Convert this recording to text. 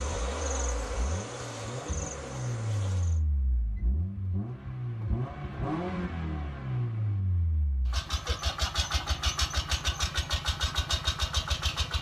(no speech)